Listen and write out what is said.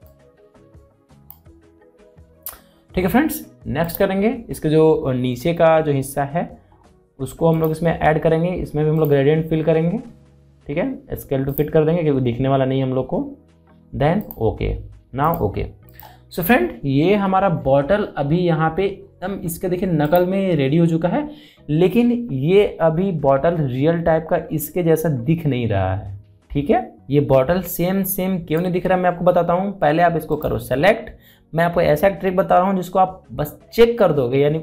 ठीक है friends, next करेंगे इसके जो नीचे का जो हिस्सा है उसको हम लोग इसमें ऐड करेंगे। इसमें भी हम लोग ग्रेडियंट फिल करेंगे। ठीक है, स्केल टू फिट कर देंगे क्योंकि दिखने वाला नहीं हम लोग को। Then okay, now okay. So friend, ये हमारा बॉटल अभी यहाँ पे एकदम इसके देखिए नकल में रेडी हो चुका है, लेकिन ये अभी बॉटल रियल टाइप का इसके जैसा दिख नहीं रहा है। ठीक है, ये बॉटल सेम क्यों नहीं दिख रहा है मैं आपको बताता हूँ। पहले आप इसको करो सेलेक्ट। मैं आपको ऐसा एक ट्रिक बता रहा हूँ जिसको आप बस चेक कर दोगे, यानी